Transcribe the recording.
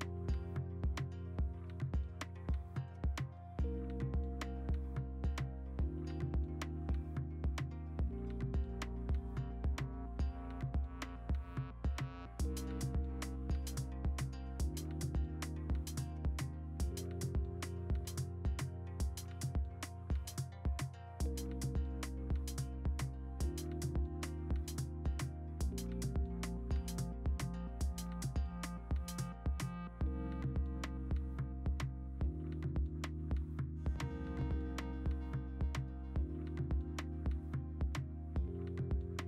(no speech)